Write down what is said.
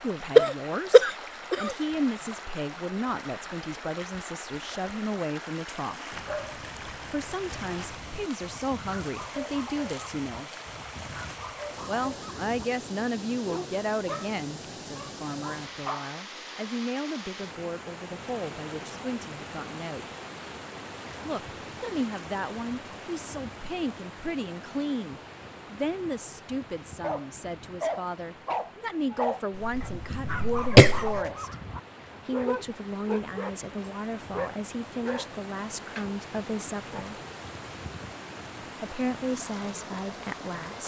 who have had yours?" And he and Mrs. Pig would not let Squinty's brothers and sisters shove him away from the trough. For sometimes pigs are so hungry that they do this, you know. "Well, I guess none of you will get out again," said the farmer after a while, as he nailed a bigger board over the hole by which Squinty had gotten out. "Look, let me have that one. He's so pink and pretty and clean." Then the stupid son said to his father, "Let me go for once and cut wood in the forest." He looked with longing eyes at the waterfall as he finished the last crumbs of his supper, apparently satisfied at last.